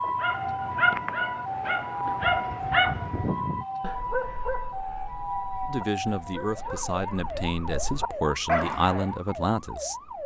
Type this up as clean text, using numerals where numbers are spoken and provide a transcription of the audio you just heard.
Division of the earth Poseidon obtained as his portion the island of Atlantis.